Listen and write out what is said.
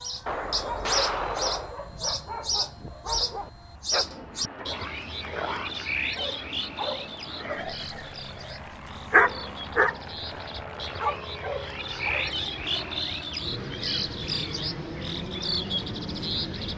(no speech)